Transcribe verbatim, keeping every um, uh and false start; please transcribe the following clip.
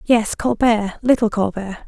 Yes, Colbert, little Colbert.